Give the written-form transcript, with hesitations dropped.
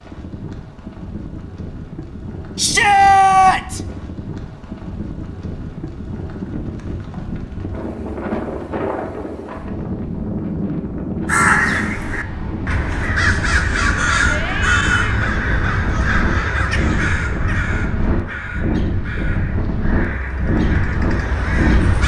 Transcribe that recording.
Shit!